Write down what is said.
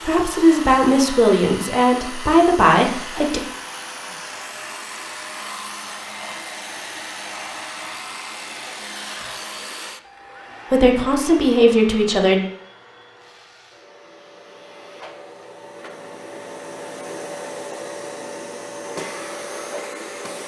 Perhaps it is about Miss Williams, and, by the by, with their constant behavior to each other,